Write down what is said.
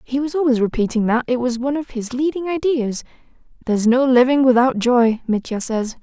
He was always repeating that. It was one of his leading ideas. There's no living without joy, Mitya says.